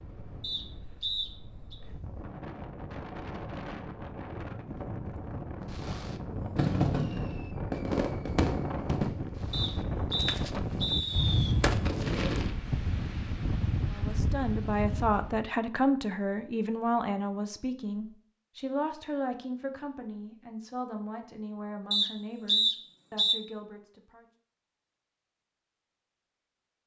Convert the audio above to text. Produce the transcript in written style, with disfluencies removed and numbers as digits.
Anna was stunned by a thought that had come to her even while Anna was speaking. She lost her liking for company and seldom went anywhere among her neighbors after Gilbert's departure.